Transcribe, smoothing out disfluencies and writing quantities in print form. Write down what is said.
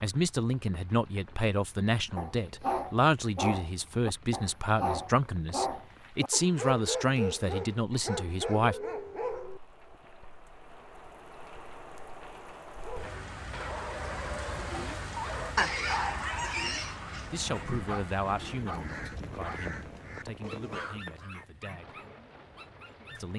as Mr. Lincoln had not yet paid off the national debt, largely due to his first business partner's drunkenness, it seems rather strange that he did not listen to his wife. This shall prove whether thou art human or not, cried Henry, taking deliberate aim at him with the dag.